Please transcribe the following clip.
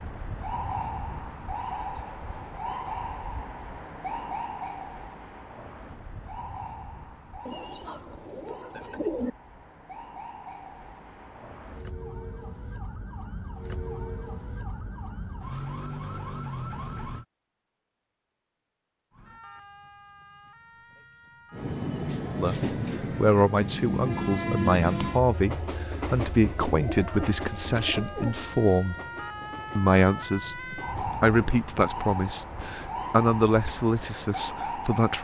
Where are my 2 uncles and my Aunt Harvey? And to be acquainted with this concession in form. My answers. I repeat that promise, and none the less solicitous for that